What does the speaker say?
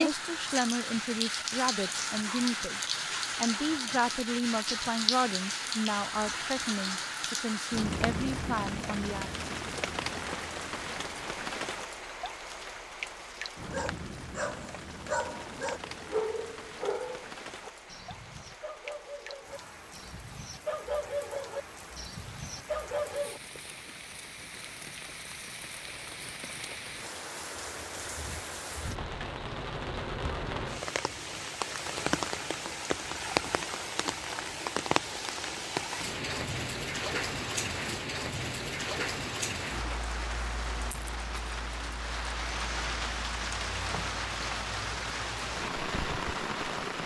Mr. Schlemmer introduced rabbits and guinea pigs, and these rapidly multiplying rodents now are threatening to consume every plant on the island.